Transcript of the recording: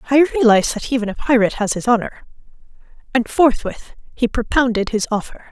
I realize that even a pirate has his honor. And forthwith he propounded his offer.